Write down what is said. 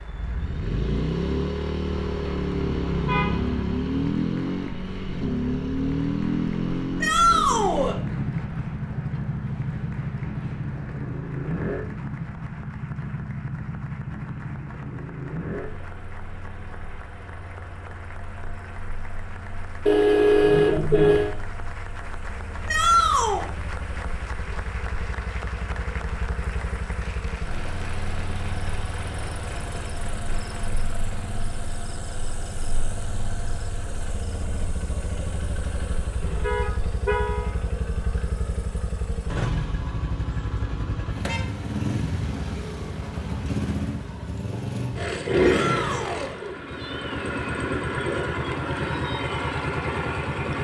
(no speech)